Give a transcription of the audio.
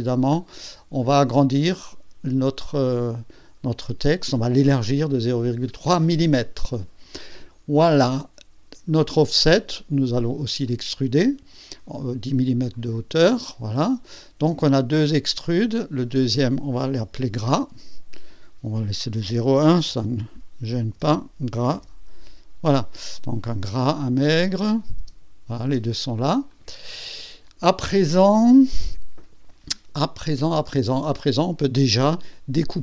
Évidemment, on va agrandir notre texte, on va l'élargir de 0,3 mm. Voilà, notre offset, nous allons aussi l'extruder, 10 mm de hauteur, voilà. Donc on a 2 extrudes, le deuxième, on va l'appeler gras. On va laisser le 0,1, ça ne gêne pas, gras. Voilà, donc un gras, un maigre. Voilà, les deux sont là. À présent, on peut déjà découper.